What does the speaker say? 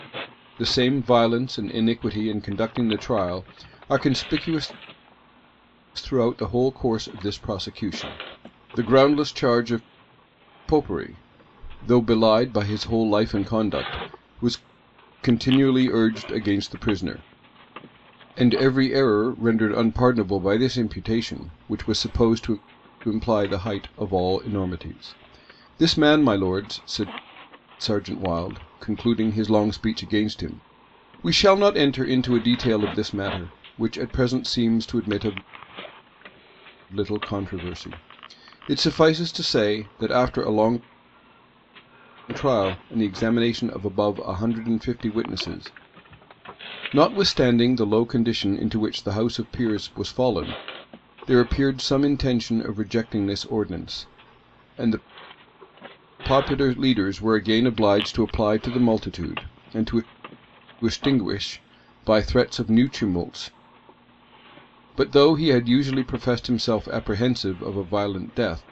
The same violence and iniquity in conducting the trial are conspicuous throughout the whole course of this prosecution. The groundless charge of Popery, though belied by his whole life and conduct, was continually urged against the prisoner; and every error rendered unpardonable by this imputation, which was supposed to imply the height of all enormities. "This man, my lords," said Serjeant Wilde, concluding his long speech against him, "we shall not enter into a detail of this matter, which at present seems to admit of little controversy. It suffices to say, that after a long trial and the examination of above 150 witnesses, notwithstanding the low condition into which the House of Peers was fallen, there appeared some intention of rejecting this ordinance, and the popular leaders were again obliged to apply to the multitude, and to extinguish, by threats of new tumults. But though he had usually professed himself apprehensive of a violent death,